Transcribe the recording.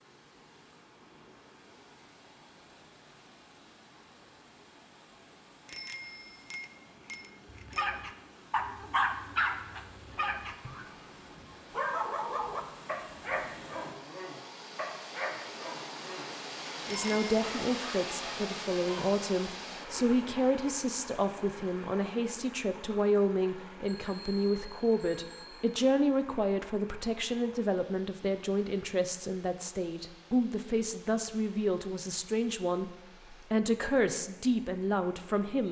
Is now definitely fixed for the following autumn, so he carried his sister off with him on a hasty trip to Wyoming in company with Corbett, a journey required for the protection and development of their joint interests in that state. Whom the face thus revealed was a strange one, and a curse deep and loud from him